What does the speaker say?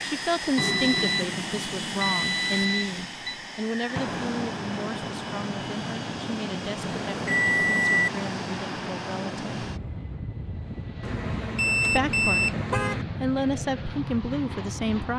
She felt instinctively that this was wrong and mean, and whenever the feeling of remorse was strong within her, she made a desperate effort to please her grim and difficult relative. Back part of it, and Lena said pink and blue for the same price.